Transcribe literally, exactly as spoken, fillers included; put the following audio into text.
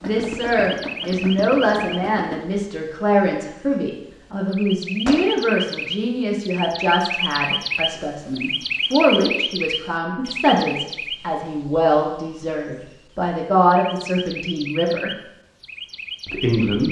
This, sir, is no less a man than Mister Clarence Hervey, of whose universal genius you have just had a specimen, for which he was crowned with sedges, as he well deserved, by the god of the Serpentine River. England